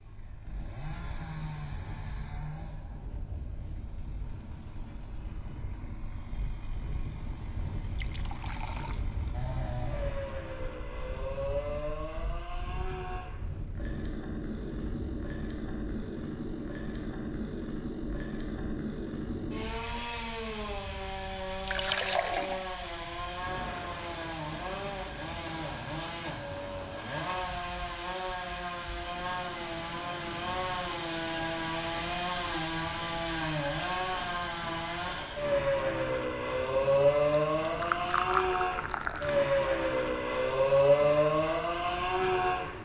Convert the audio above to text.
(no speech)